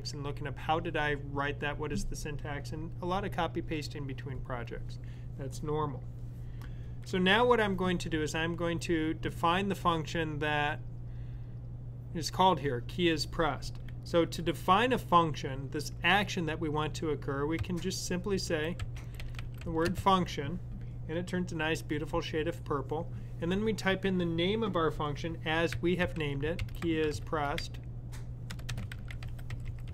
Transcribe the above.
and looking up how did I write that, what is the syntax, and a lot of copy pasting between projects. That's normal. So now what I'm going to do is I'm going to define the function that is called here, key is pressed. So to define a function, this action that we want to occur, we can just simply say the word function, and it turns a nice beautiful shade of purple. And then we type in the name of our function as we have named it, key is pressed.